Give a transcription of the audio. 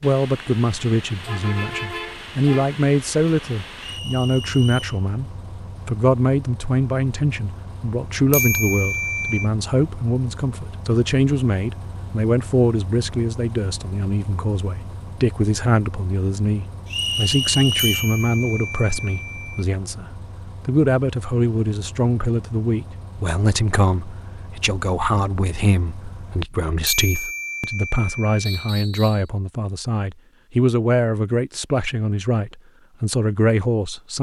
Well, but good Master Richard, resumed Matcham, and you like maids so little. You are no true natural man, for God made them twain by intention, and brought true love into the world, to be man's hope and woman's comfort. So the change was made, and they went forward as briskly as they durst on the uneven causeway, Dick with his hand upon the other's knee. I seek sanctuary from a man that would oppress me, was the answer. The good abbot of Holywood is a strong pillar to the weak. Well, let him come. It shall go hard with him, and he ground his teeth. The path rising high and dry upon the farther side, he was aware of a great splashing on his right, and saw a grey horse